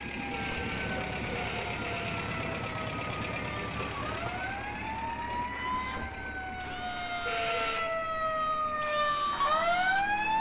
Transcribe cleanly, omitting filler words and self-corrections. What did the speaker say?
(no speech)